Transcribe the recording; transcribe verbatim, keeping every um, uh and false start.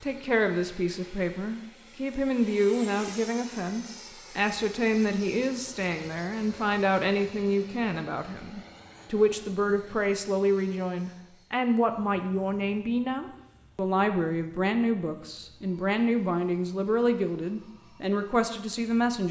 Take care of this piece of paper. Keep him in view without giving offense. Ascertain that he is staying there, and find out anything you can about him." To which the bird of prey slowly rejoined, "And what might your name be, now?" "A library of brand new books, in brand new bindings liberally gilded, and requested to see the messenger."